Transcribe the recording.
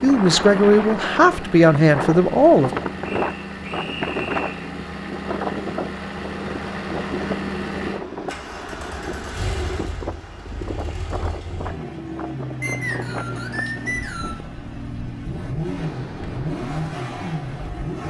You, Miss Gregory, will have to be on hand for them all.